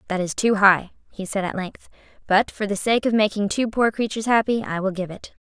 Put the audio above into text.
"That is too high," he said at length, "but for the sake of making 2 poor creatures happy, I will give it."